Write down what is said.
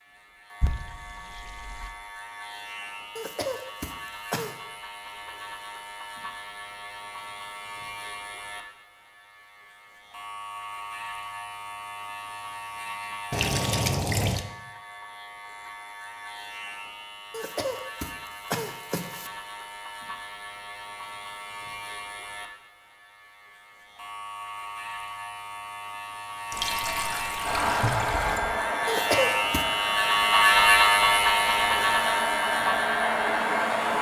(no speech)